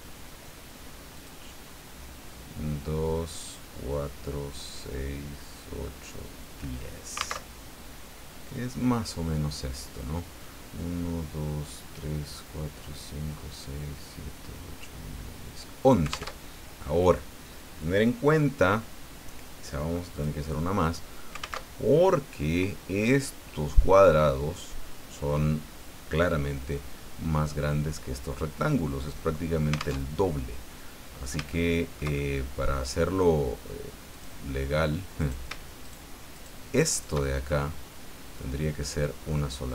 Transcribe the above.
2, 4, 6, 8, 10. Es más o menos esto, ¿no? 1, 2, 3, 4, 5, 6, 7, 8, 9, 10, 11. Ahora, tener en cuenta, o sea, vamos a tener que hacer una más, porque estos cuadrados son claramente más grandes que estos rectángulos, es prácticamente el doble. Así que para hacerlo legal, esto de acá tendría que ser una sola